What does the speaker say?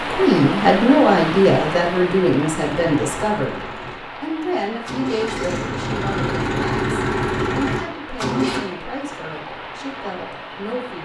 Queen had no idea that her doings had been discovered, and then a few days later she wanted to relax, and had to pay the same price for it. She felt no fear.